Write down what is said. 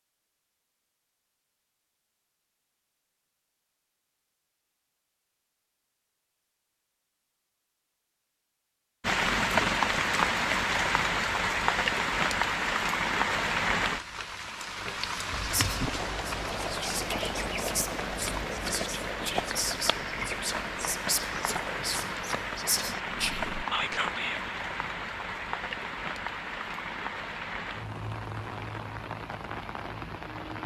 (no speech)